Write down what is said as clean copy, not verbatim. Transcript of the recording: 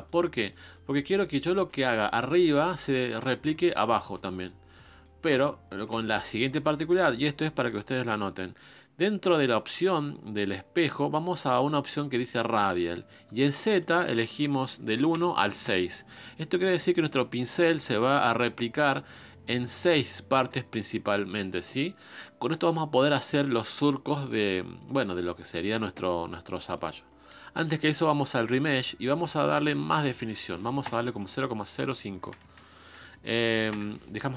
¿Por qué? Porque quiero que yo lo que haga arriba se replique abajo también. Pero con la siguiente particularidad, y esto es para que ustedes la noten. Dentro de la opción del espejo vamos a una opción que dice Radial. Y en Z elegimos del 1 al 6. Esto quiere decir que nuestro pincel se va a replicar en 6 partes principalmente, ¿sí? Con esto vamos a poder hacer los surcos de, bueno, de lo que sería nuestro zapallo. Antes que eso vamos al Remesh y vamos a darle más definición. Vamos a darle como 0,05. Dejamos